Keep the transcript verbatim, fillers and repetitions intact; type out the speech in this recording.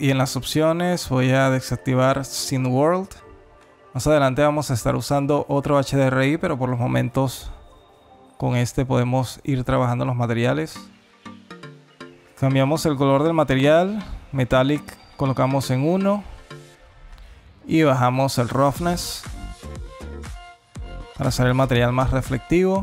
Y en las opciones voy a desactivar Scene World. Más adelante vamos a estar usando otro H D R I, pero por los momentos con este podemos ir trabajando los materiales. Cambiamos el color del material, Metallic colocamos en uno y bajamos el Roughness para hacer el material más reflectivo.